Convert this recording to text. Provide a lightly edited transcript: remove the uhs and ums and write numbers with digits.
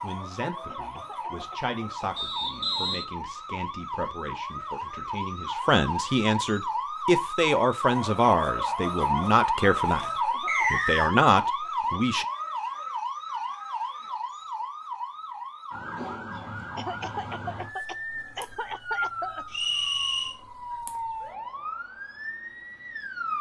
When Xanthippe was chiding Socrates for making scanty preparation for entertaining his friends, he answered, "If they are friends of ours, they will not care for that. If they are not, we should."